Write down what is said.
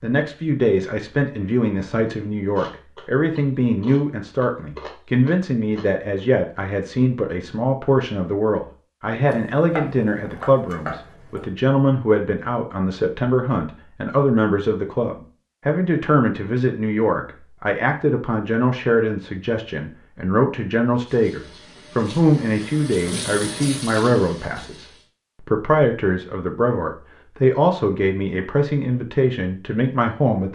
The next few days I spent in viewing the sights of New York, everything being new and startling, convincing me that as yet I had seen but a small portion of the world. I had an elegant dinner at the club rooms, with the gentlemen who had been out on the September hunt and other members of the club. Having determined to visit New York, I acted upon General Sheridan's suggestion and wrote to General Stager, from whom in a few days I received my railroad passes. Proprietors of the Brevoort, they also gave me a pressing invitation to make my home at